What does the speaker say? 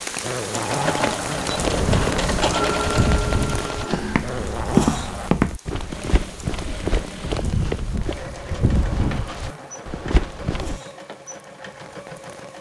(no speech)